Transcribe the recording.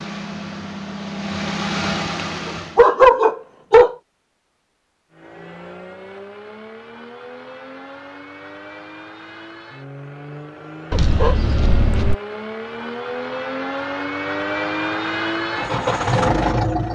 (no speech)